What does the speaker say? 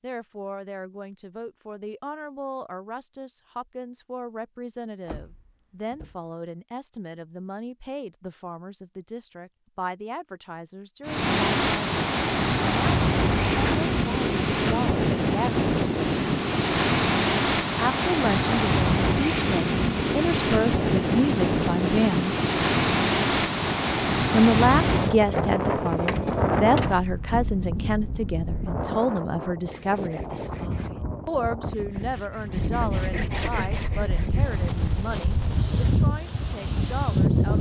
Therefore, they are going to vote for the Honorable Erastus Hopkins for representative." Then followed an estimate of the money paid the farmers of the district by the advertisers during After luncheon began speech-making, interspersed with music by the band. When the last guest had departed, Beth got her cousins and Kenneth together and told them of her discovery of the spy. Forbes, who never earned $1 in his life but inherited his money, is trying to take dollars out